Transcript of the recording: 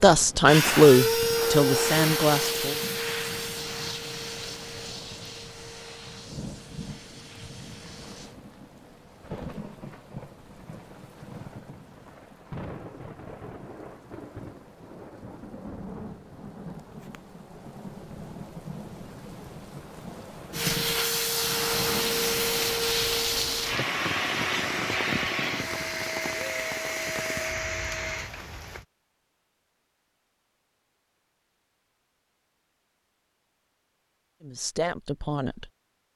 Thus time flew, till the sandglass told. It was stamped upon it.